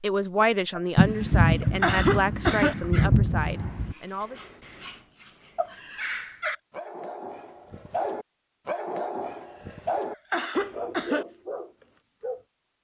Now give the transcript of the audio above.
It was whitish on the underside and had black stripes on the upper side, and all the